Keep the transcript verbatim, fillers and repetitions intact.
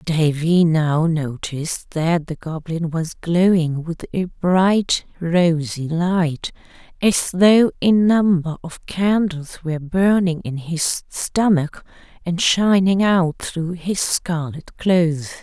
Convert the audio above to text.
Davy now noticed that the goblin was glowing with a bright rosy light, as though a number of candles were burning in his stomach and shining out through his scarlet clothes.